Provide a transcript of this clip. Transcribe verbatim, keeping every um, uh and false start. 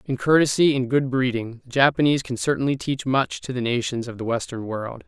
In courtesy and good breeding, the Japanese can certainly teach much to the nations of the Western world.